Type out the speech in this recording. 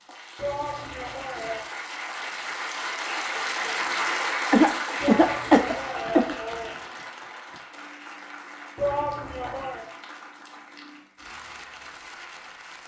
(no speech)